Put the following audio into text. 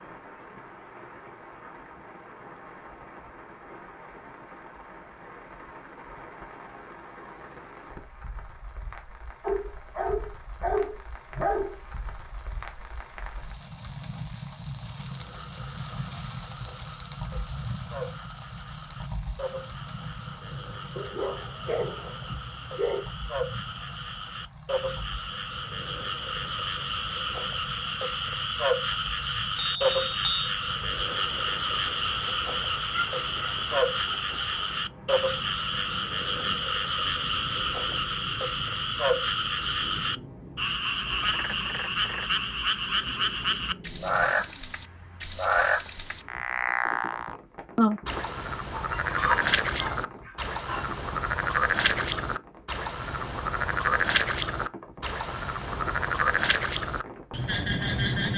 (no speech)